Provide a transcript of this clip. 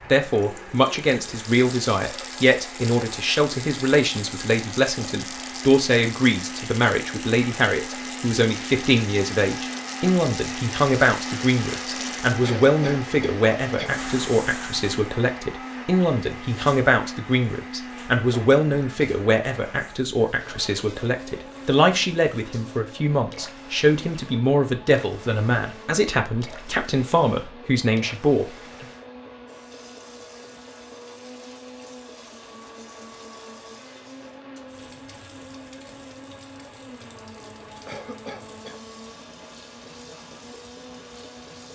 Therefore, much against his real desire, yet in order to shelter his relations with Lady Blessington, D'Orsay agreed to the marriage with Lady Harriet, who was only 15 years of age. In London he hung about the greenrooms, and was a well-known figure wherever actors or actresses were collected. The life she led with him for a few months showed him to be more of a devil than a man. As it happened, Captain Farmer, whose name she bore,